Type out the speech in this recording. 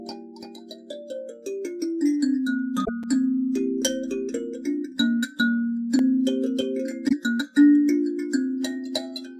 (no speech)